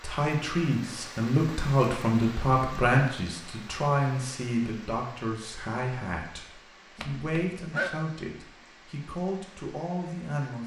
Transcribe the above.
Tie trees and looked out from the park branches to try and see the doctor's high hat. He waved and shouted. He called to all the animals